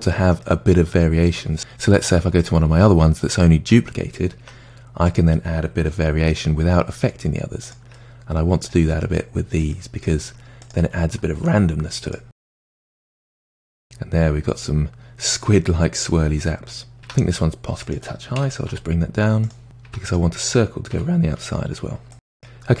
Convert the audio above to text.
to have a bit of variations. So let's say if I go to one of my other ones that's only duplicated, I can then add a bit of variation without affecting the others. And I want to do that a bit with these because then it adds a bit of randomness to it. And there we've got some squid-like swirly zaps. I think this one's possibly a touch high, so I'll just bring that down because I want a circle to go around the outside as well. Okay,